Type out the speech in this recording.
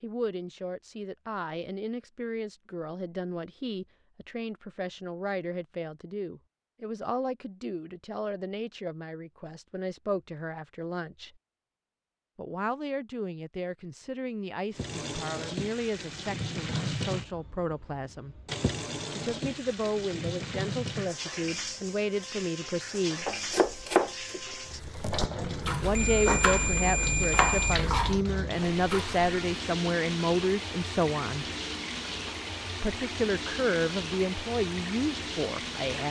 He would, in short, see that I, an inexperienced girl, had done what he, a trained professional writer, had failed to do. It was all I could do to tell her the nature of my request when I spoke to her after lunch. But while they are doing it, they are considering the ice cream parlor merely as a section of social protoplasm. He took me to the bow window with gentle solicitude and waited for me to proceed. One day we go perhaps for a trip on a steamer, and another Saturday somewhere in motors, and so on. Particular curve of the employee used for, I